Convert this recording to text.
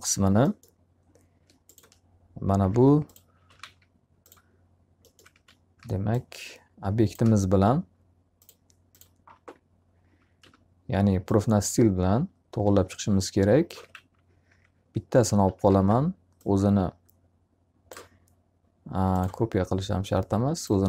qismini mana bu demak obyektimiz bilan ya'ni profnastil bilan to'g'irlab chiqishimiz kerak. Bittasini olib qolaman. O'zini kopiya qilish ham shart emas.